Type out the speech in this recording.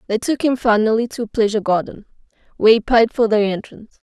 They took him finally to a pleasure garden, where he paid for their entrance.